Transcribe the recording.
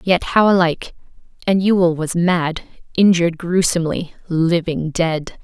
yet how alike. And Ewell was mad, injured gruesomely, living dead.